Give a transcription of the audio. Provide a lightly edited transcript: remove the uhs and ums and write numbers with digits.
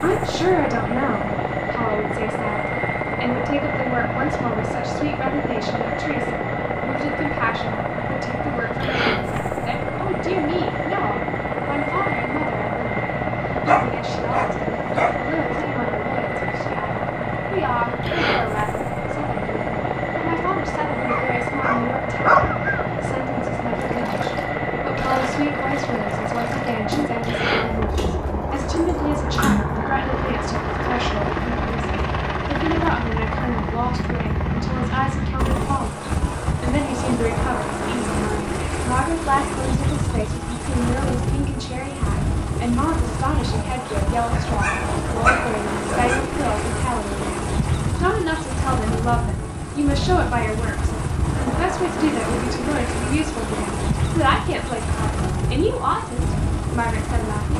I'm sure I don't know, Paula would say sadly, and would take up the work once more with such sweet resignation that Teresa, moved with compassion, would take the work from her hands and, oh dear me, no, when father and mother are living, using as she always did, a little claim on her loyalty, she added, we are rather, settled in it, but my father settled in a very small New York town. The sentence is never finished, but Paula's sweet voice rose as once again she sang the same words. As timidly as a child, the bride advanced over the threshold of Teresa, looking about him in a kind of lost way until his eyes encountered Paula, and then he seemed to recover his easy mind. Roger's black clothes of his face was between Merlin's pink and cherry hat, and Maud's astonishing headgear of yellow straw, gold braid, and spangled curls and calico. Not enough to tell them you love them. You must show it by your works, and the best way to do that would be to learn to be useful to them. But I can't play cards, and you oughtn't, Margaret said laughing.